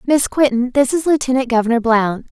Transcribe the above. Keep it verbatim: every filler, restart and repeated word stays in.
Miss Quinton, this is Lieutenant Governor Blount.